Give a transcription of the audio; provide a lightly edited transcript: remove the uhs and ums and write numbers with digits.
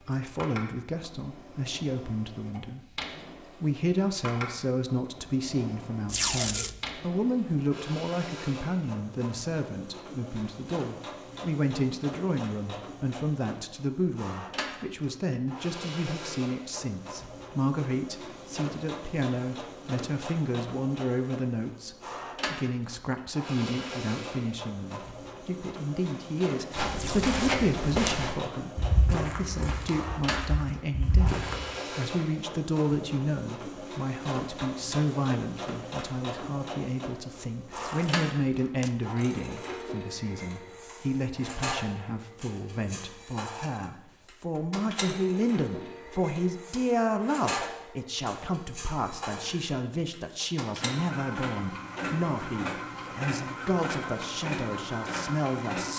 I followed with Gaston as she opened the window. We hid ourselves so as not to be seen from outside. A woman who looked more like a companion than a servant opened the door. We went into the drawing room, and from that to the boudoir, which was then just as we have seen it since. Marguerite, seated at the piano, let her fingers wander over the notes, beginning scraps of music without finishing them. Stupid indeed he is, but it would be a position for him, while this old duke might die any day. As we reached the door that you know, my heart beat so violently that I was hardly able to think. When he had made an end of reading for the season, he let his passion have full vent for her, for Marjorie Lindon, for his dear love. It shall come to pass that she shall wish that she was never born, nor he, and the gods of the shadow shall smell the